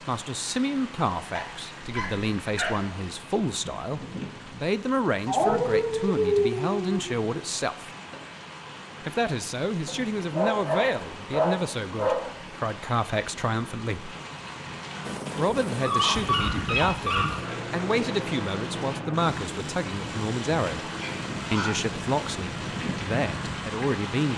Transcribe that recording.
Master Simeon Carfax, to give the lean-faced one his full style, bade them arrange for a great tourney to be held in Sherwood itself. "If that is so, his shooting is of no avail, be it never so good," cried Carfax triumphantly. Robin had the shoot immediately after him, and waited a few moments whilst the markers were tugging at Norman's arrow. Rangership of Locksley, that had already been